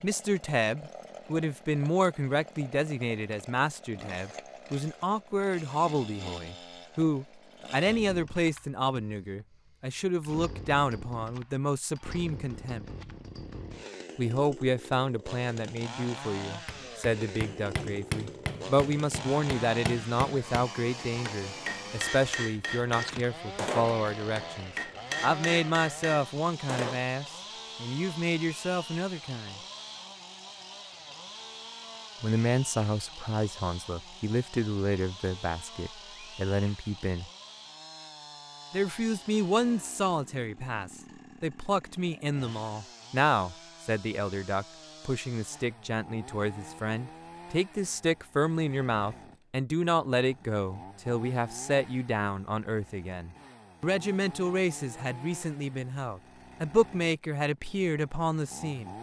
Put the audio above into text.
Mr. Tebb, who would have been more correctly designated as Master Tebb, was an awkward hobbledehoy, who, at any other place than Ahbednugr, I should have looked down upon with the most supreme contempt. "We hope we have found a plan that may do for you," said the big duck gravely. "But we must warn you that it is not without great danger, especially if you are not careful to follow our directions. I've made myself one kind of ass, and you've made yourself another kind." When the man saw how surprised Hans looked, he lifted the lid of the basket and let him peep in. "They refused me one solitary pass. They plucked me in them all." "Now," said the elder duck, pushing the stick gently towards his friend, "take this stick firmly in your mouth, and do not let it go till we have set you down on earth again." Regimental races had recently been held. A bookmaker had appeared upon the scene.